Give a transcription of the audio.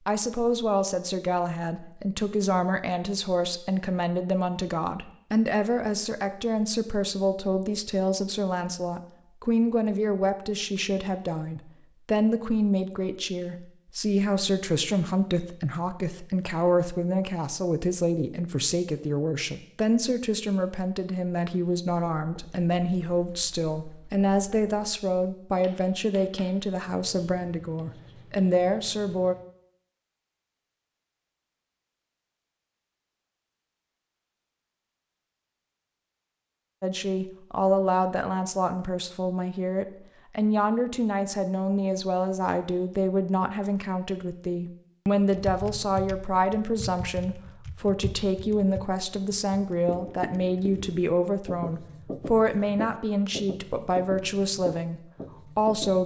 I suppose well, said Sir Galahad, and took his armour and his horse, and commended them unto God. And ever as Sir Ector and Sir Percivale told these tales of Sir Launcelot, Queen Guenever wept as she should have died. Then the queen made great cheer. See how Sir Tristram hunteth and hawketh and cowereth within a castle with his lady, and forsaketh your worship. Then Sir Tristram repented him that he was not armed, and then he hoved still. And as they thus rode, by adventure they came to the house of Brandegore, and there Sir Bors said she, all aloud that Launcelot and Percivale might hear it, and yonder two knights had known thee as well as I do, they would not have encountered with thee. When the devil saw your pride and presumption for to take you in the quest of the Sangreal, that made you to be overthrown, for it may not be enchieved but by virtuous living. Also